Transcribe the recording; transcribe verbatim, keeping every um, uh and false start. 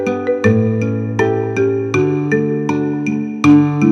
(no speech)